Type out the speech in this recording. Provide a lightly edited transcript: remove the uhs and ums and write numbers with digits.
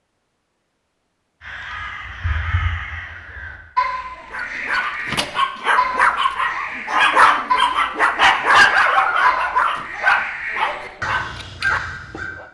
(no speech)